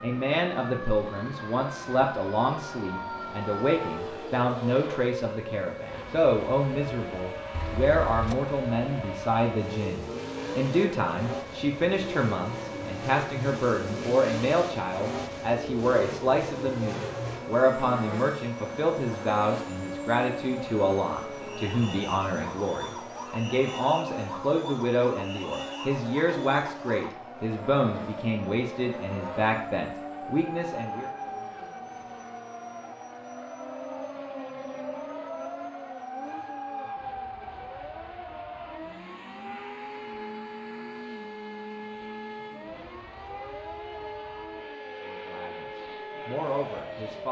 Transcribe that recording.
A man of the pilgrims once slept a long sleep, and awaking, found no trace of the caravan. So, O miserable, where are mortal men beside the Jinn? In due time she finished her months, and casting her burden, bore a male child as he were a slice of the moon, whereupon the merchant fulfilled his vows in his gratitude to Allah (to whom be honour and glory), and gave alms and clothed the widow and the orphan. His years waxed great, his bones became wasted, and his back bent. Weakness and weariness. Moreover, his